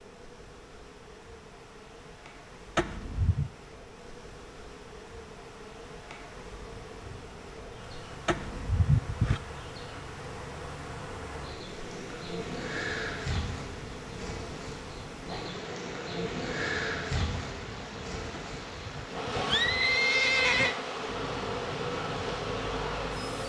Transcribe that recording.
(no speech)